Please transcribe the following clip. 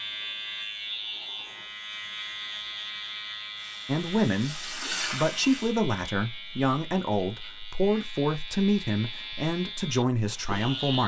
And women, but chiefly the latter, young and old, poured forth to meet him and to join his triumphal march.